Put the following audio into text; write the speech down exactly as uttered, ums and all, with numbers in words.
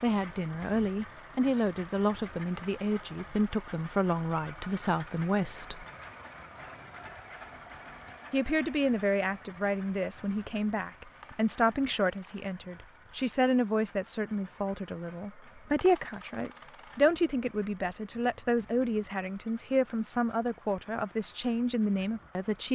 They had dinner early, and he loaded the lot of them into the air jeep and took them for a long ride to the south and west. He appeared to be in the very act of writing this when he came back, and stopping short as he entered, she said in a voice that certainly faltered a little, "My dear Cartwright, don't you think it would be better to let those odious Harringtons hear from some other quarter of this change in the name of the chief